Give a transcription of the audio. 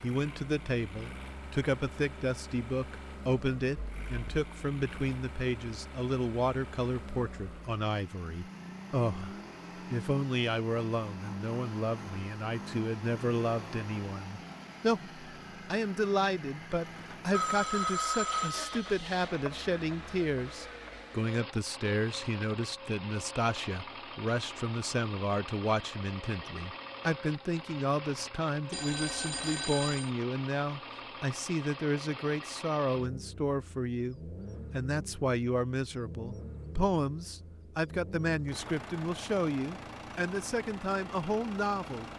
He went to the table, took up a thick dusty book, opened it, and took from between the pages a little watercolor portrait on ivory. Oh, if only I were alone and no one loved me, and I too had never loved anyone. No, I am delighted, but I've got into such a stupid habit of shedding tears. Going up the stairs, he noticed that Nastasia rushed from the samovar to watch him intently. I've been thinking all this time that we were simply boring you, and now I see that there is a great sorrow in store for you, and that's why you are miserable. Poems, I've got the manuscript and will show you, and the second time a whole novel,